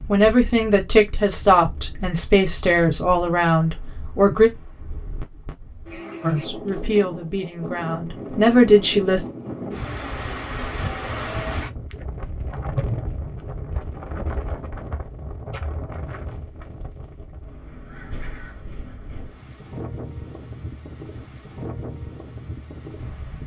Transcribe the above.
when everything that ticked has stopped and space stares all around, or grit repeal the beating ground. Never did she listen.